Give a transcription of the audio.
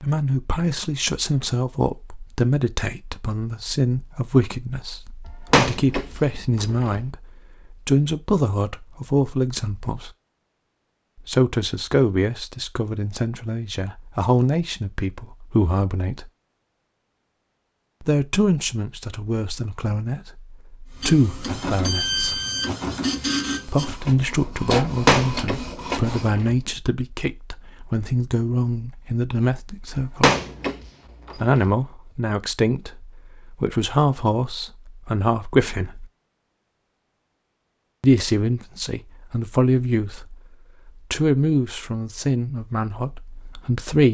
a man who piously shuts himself up to meditate upon the sin of wickedness, and to keep it fresh in his mind, joins a brotherhood of awful examples. So to Scovius discovered in Central Asia a whole nation of people who hibernate. There are two instruments that are worse than a clarinet. Two clarinets. Soft, indestructible automaton, bred by nature to be kicked when things go wrong in the domestic circle. An animal, now extinct, which was half horse and half griffin. The idiocy of infancy and the folly of youth, 2 removes from the sin of manhood, and 3